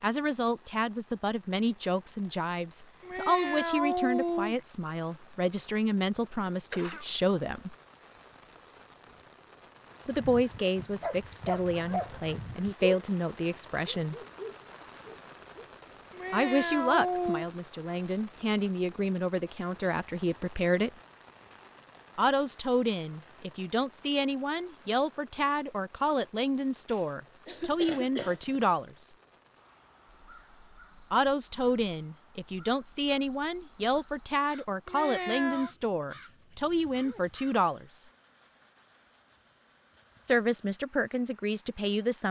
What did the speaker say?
As a result, Tad was the butt of many jokes and jibes, to all of which he returned a quiet smile, registering a mental promise to show them. But the boy's gaze was fixed steadily on his plate, and he failed to note the expression. "I wish you luck," smiled Mr. Langdon, handing the agreement over the counter after he had prepared it. "Auto's towed in. If you don't see anyone, yell for Tad or call at Langdon's store. Tow you in for $2. Auto's towed in. If you don't see anyone, yell for Tad or call at Langdon's store. Tow you in for $2. Service, Mr. Perkins agrees to pay you the sum